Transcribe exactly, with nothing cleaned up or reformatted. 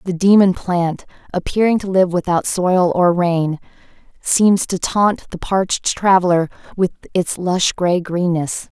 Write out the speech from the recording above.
The demon plant, appearing to live without soil or rain, seems to taunt the parched traveler with its lush gray greenness.